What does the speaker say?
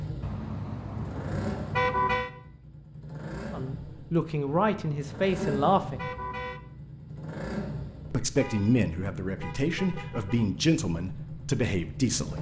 I'm looking right in his face and laughing. Expecting men who have the reputation of being gentlemen to behave decently.